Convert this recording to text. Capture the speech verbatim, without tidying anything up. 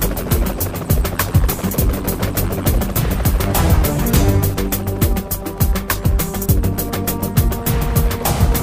(no speech)